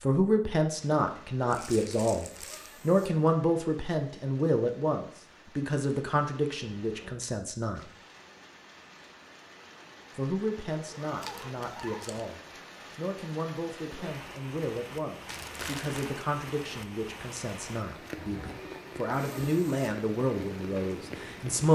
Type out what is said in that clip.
For who repents not cannot be absolved, nor can one both repent and will at once, because of the contradiction which consents none. For who repents not cannot be absolved, nor can one both repent and will at once, because of the contradiction which consents none. For out of the new land the whirlwind arose, and smote